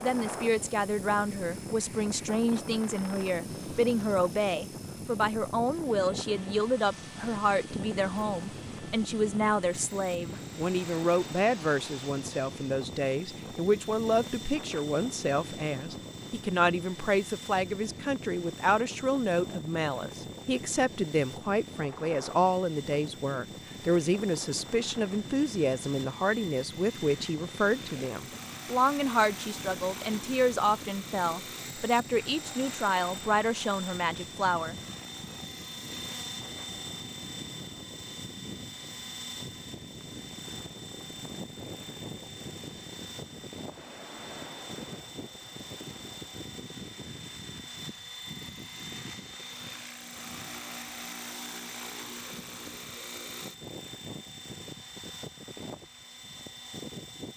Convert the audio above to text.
Then the spirits gathered round her, whispering strange things in her ear, bidding her obey, for by her own will she had yielded up her heart to be their home, and she was now their slave. One even wrote bad verses oneself in those days, in which one loved to picture oneself as. He could not even praise the flag of his country without a shrill note of malice. He accepted them, quite frankly, as all in the day's work. There was even a suspicion of enthusiasm in the heartiness with which he referred to them. Long and hard she struggled, and tears often fell, but after each new trial, brighter shone her magic flower.